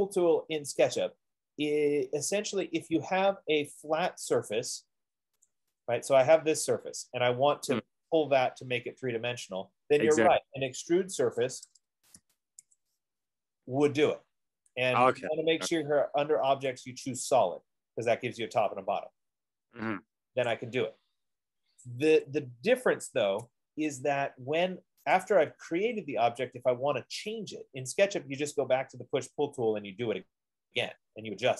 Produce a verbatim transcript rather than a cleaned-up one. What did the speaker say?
tool in SketchUp, it, essentially, if you have a flat surface, right? So I have this surface and I want to mm. pull that to make it three-dimensional, then exactly. you're right. An extrude surface would do it. And okay. you want to make sure you're under objects, you choose solid, because that gives you a top and a bottom. Mm-hmm. Then I can do it. The, the difference, though, is that when, after I've created the object, if I want to change it, in SketchUp, you just go back to the push-pull tool and you do it again, and you adjust